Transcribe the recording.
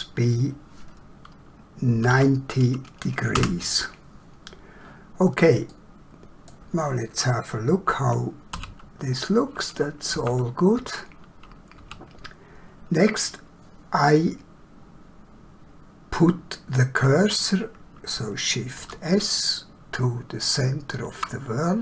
be 90 degrees. Okay, now let's have a look how this looks. That's all good. Next, I put the cursor, so Shift S, to the center of the world.